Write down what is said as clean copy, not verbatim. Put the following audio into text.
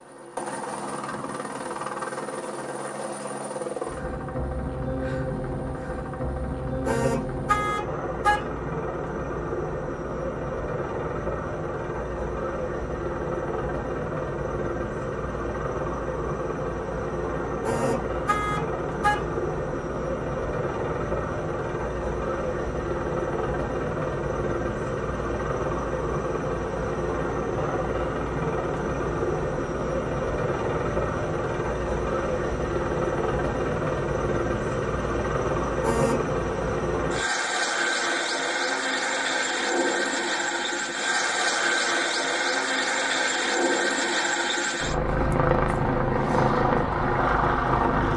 (no speech)